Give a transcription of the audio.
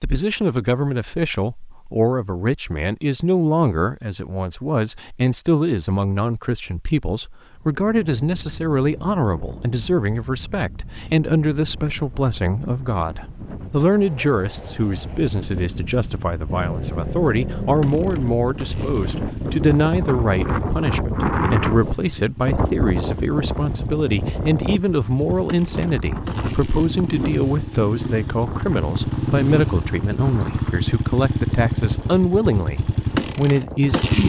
The position of a government official or of a rich man is no longer, as it once was and still is among non-Christian peoples, regarded as necessarily honorable and deserving of respect, and under the special blessing of God. The learned jurists whose business it is to justify the violence of authority are more and more disposed to deny the right of punishment, and to replace it by theories of irresponsibility and even of moral insanity, proposing to deal with those they call criminals by medical treatment only, who collect the taxes unwillingly when it is